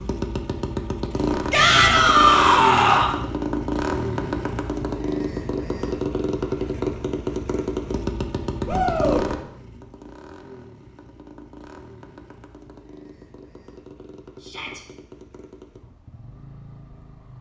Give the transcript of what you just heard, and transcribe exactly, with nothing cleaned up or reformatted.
Shit!